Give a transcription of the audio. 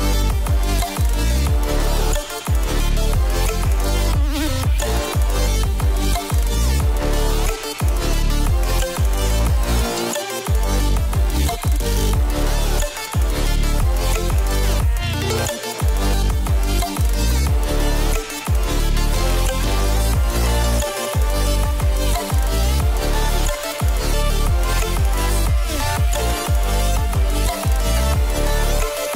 (no speech)